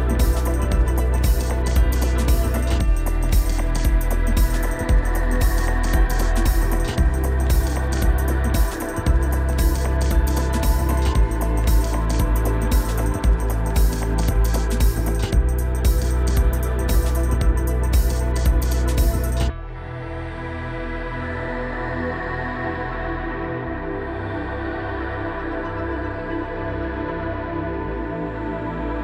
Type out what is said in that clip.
(no speech)